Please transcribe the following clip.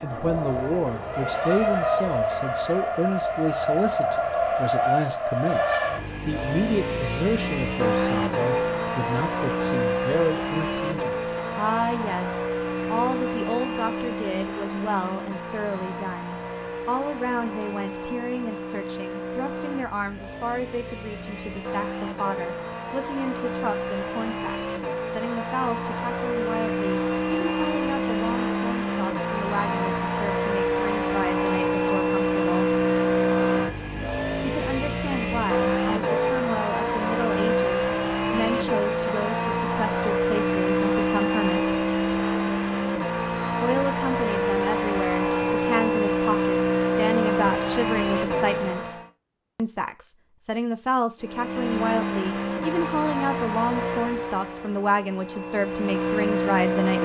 And when the war, which they themselves had so earnestly solicited, was at last commenced, the immediate desertion of their sovereign could not but seem very unaccountable. Ah, yes, all that the old doctor did was well and thoroughly done. All around they went peering and searching, thrusting their arms as far as they could reach into the stacks of fodder, looking into troughs and corn sacks, setting the fowls to cackling wildly, even hauling out the long corn stalks from the wagon which had served to make Thrym's ride the night before comfortable. You can understand why, out of the turmoil of the Middle Ages, men chose to go to sequestered places and become hermits. Hoyle accompanied them everywhere, his hands in his pockets, standing about shivering with excitement. Sacks, setting the fowls to cackling wildly, even hauling out the long corn stalks from the wagon which had served to make Thrym's ride the night